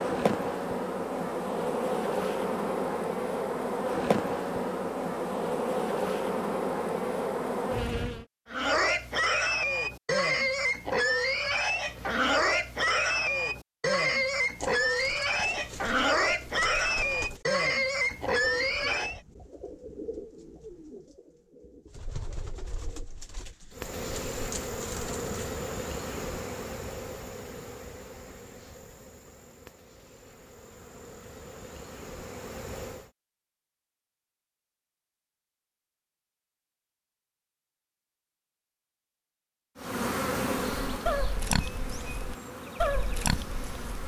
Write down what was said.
(no speech)